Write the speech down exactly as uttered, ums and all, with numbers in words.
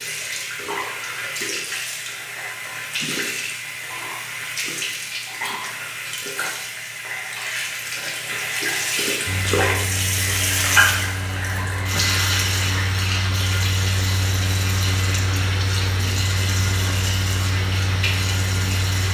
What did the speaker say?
(no speech)